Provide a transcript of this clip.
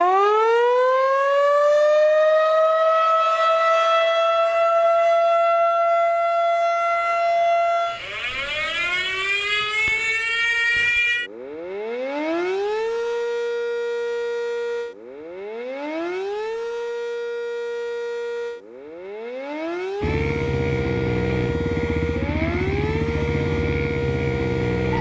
(no speech)